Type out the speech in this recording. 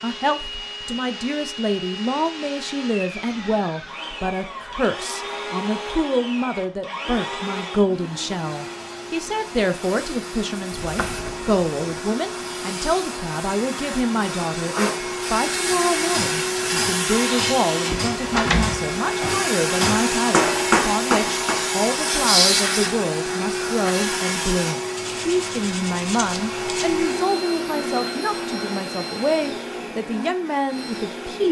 A health to my dearest lady, long may she live and well, but a curse on the cruel mother that burnt my golden shell. He said therefore to the fisherman's wife, Go, old woman, and tell the crab I will give him my daughter if by tomorrow morning he can build a wall in front of my castle much higher than my tower, upon which all the flowers of the world must grow and bloom. These things in my mind, and resolving with myself not to give myself away, that the young man with the